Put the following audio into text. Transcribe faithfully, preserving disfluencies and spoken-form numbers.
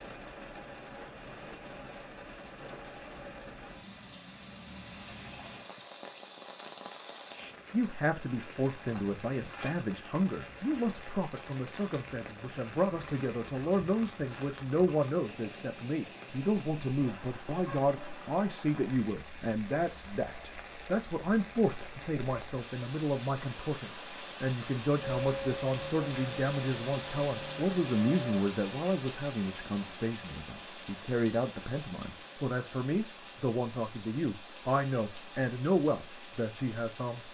You have to be forced into it by a savage hunger. You must profit from the circumstances which have brought us together to learn those things which no one knows except me. You don't want to move, but by God, I see that you will, and that's that. That's what I'm forced to say to myself in the middle of my contortions. And you can judge how much this uncertainty damages one's talent. What was amusing was that while I was having this conversation with him, he carried out the pantomime. But as for me, the one talking to you, I know, and know well, that she has some